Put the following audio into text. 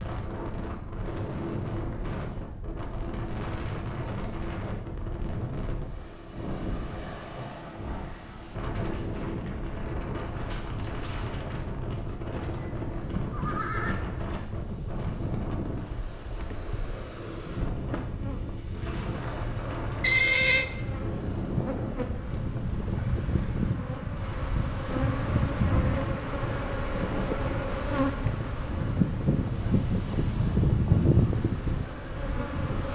(no speech)